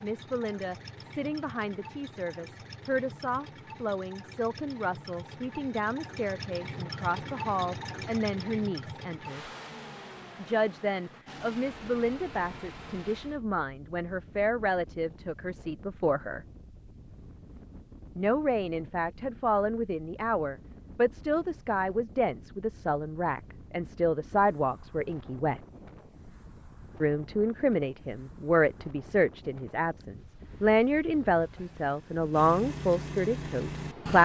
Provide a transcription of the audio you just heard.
Miss Belinda, sitting behind the tea service, heard a soft, flowing, silken rustle sweeping down the staircase and across the hall, and then her niece entered. Judge, then, of Miss Belinda Bassett's condition of mind when her fair relative took her seat before her. No rain, in fact, had fallen within the hour, but still the sky was dense with a sullen wrack, and still the sidewalks were inky wet. Room to incriminate him, were it to be searched in his absence, Lanyard enveloped himself in a long, full-skirted coat,